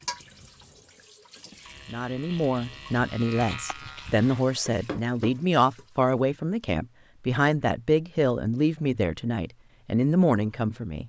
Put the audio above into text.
"Not any more, not any less." Then the horse said, "Now lead me off far away from the camp, behind that big hill, and leave me there to night, and in the morning come for me."